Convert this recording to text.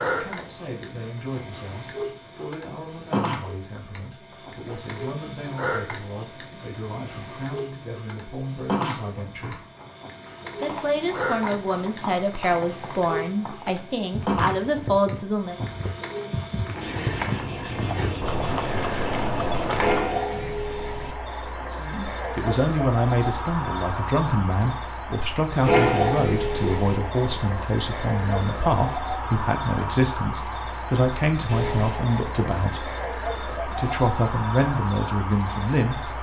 I cannot say that they enjoyed themselves, for they are of a melancholy temperament, but what enjoyment they all taken was, they derived from crowding together in the form versions I venture. This latest form of woman's head of hair was born, I think, out of the folds of the linen It was only when I made a stumble like a drunken man, or struck out into the road to avoid a horseman close upon me on the path, who had no existence, that I came to myself and looked about, to trot up and rend the murderer limb from limb,